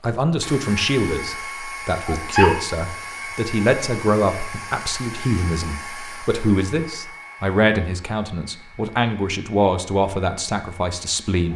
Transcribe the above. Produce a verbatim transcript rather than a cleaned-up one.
I've understood from Shielders, that was the curate, sir, that he lets her grow up in absolute heathenism. But who is this? I read in his countenance what anguish it was to offer that sacrifice to spleen.